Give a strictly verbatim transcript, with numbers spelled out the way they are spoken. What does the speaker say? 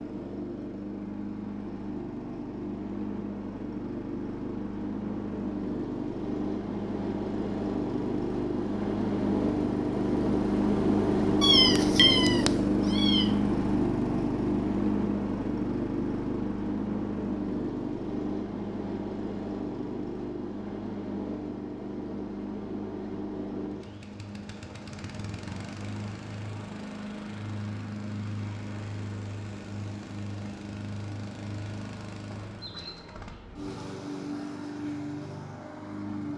(no speech)